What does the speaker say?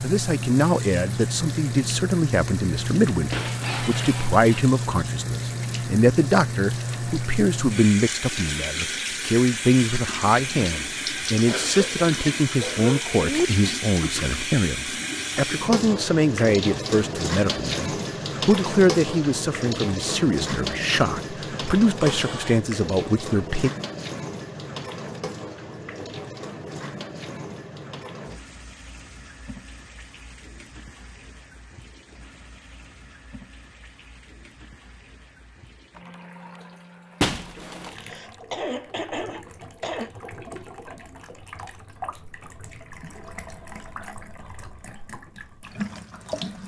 To this I can now add that something did certainly happen to Mr. Midwinter, which deprived him of consciousness, and that the doctor, who appears to have been mixed up in the matter, carried things with a high hand, and insisted on taking his own course in his own sanitarium. After causing some anxiety at first to the medical man, who declared that he was suffering from a serious nervous shock, produced by circumstances about which their opinion